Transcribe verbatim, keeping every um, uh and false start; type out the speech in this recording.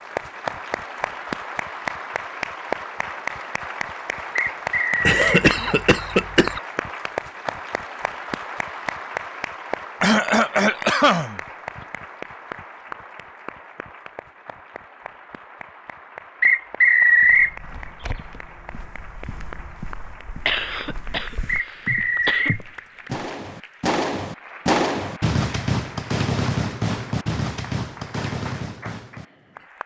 (no speech)